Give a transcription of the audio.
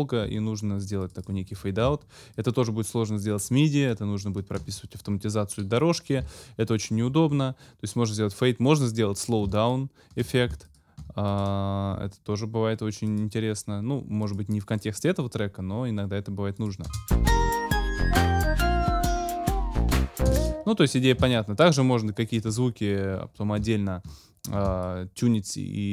и нужно сделать такой некий фейдаут. Это тоже будет сложно сделать с MIDI, это нужно будет прописывать автоматизацию дорожки, это очень неудобно. То есть можно сделать фейд, можно сделать slowdown эффект. Это тоже бывает очень интересно. Ну, может быть, не в контексте этого трека, но иногда это бывает нужно. Ну, то есть идея понятна. Также можно какие-то звуки потом отдельно тюнить и